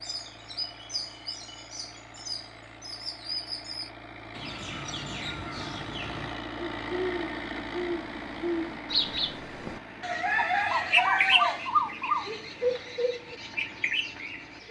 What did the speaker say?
(no speech)